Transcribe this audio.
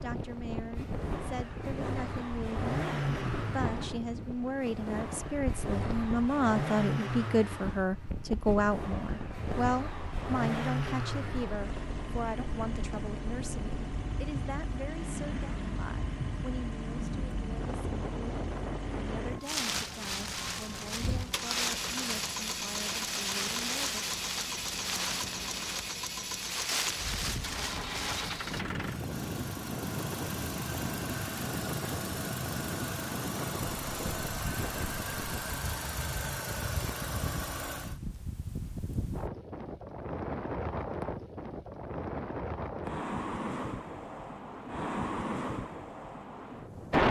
Dr. Mayer said there was nothing really wrong, but she has been worried and out of spirits lately. Mama thought it would be good for her to go out more. Well, mind you don't catch the fever, for I don't want the trouble with nursing you. It is that very Sir Decapod, when he kneels to adore the Savior. The other day, it died, when Brandon's brother Enos inquired if they were nervous.